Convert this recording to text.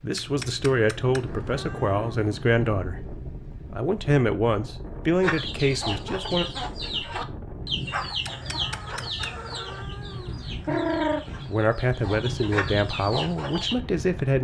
This was the story I told to Professor Quarles and his granddaughter. I went to him at once, feeling that the case was just one... When our path had led us into a damp hollow, which looked as if it had